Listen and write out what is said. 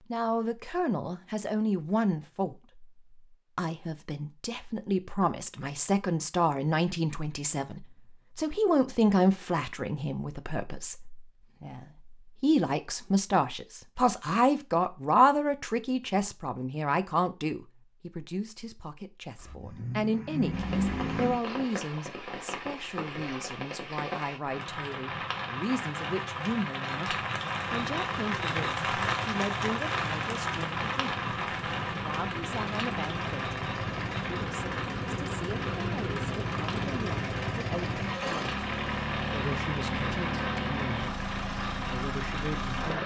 Now, the Colonel has only one fault. I have been definitely promised my second star in 1927, so he won't think I'm flattering him with a purpose. He likes moustaches. Plus, I've got rather a tricky chess problem here I can't do. He produced his pocket chessboard, and in any case, there are reasons, special reasons, why I ride Tory, reasons of which you know not. When Jack came to the woods, he led Dingle to a stream to drink. While he sat on the bank waiting, he was surprised to see a fly stick on the lid as it opened. Whether she was content, or whether she lived in